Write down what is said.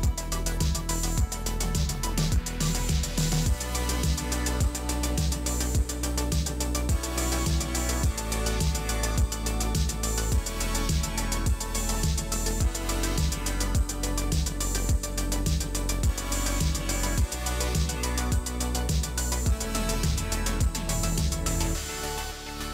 (no speech)